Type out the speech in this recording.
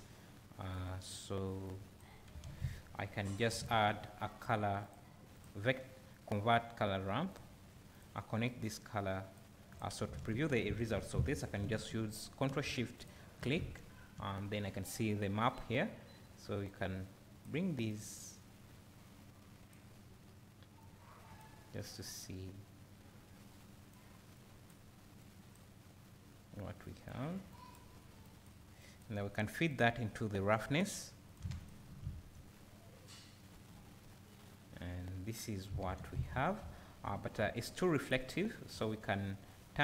So I can just add a color convert color ramp. I connect this color. So to preview the results of this, I can just use Ctrl+Shift+click, and then I can see the map here. So you can bring these just to see what we have. And then we can feed that into the roughness. And this is what we have. But it's too reflective, so we can